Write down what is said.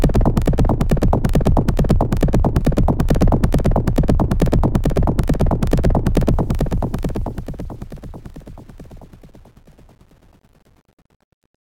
(no speech)